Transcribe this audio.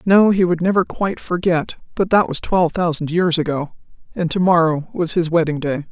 No, he would never quite forget, but that was 12,000 years ago, and tomorrow was his wedding day.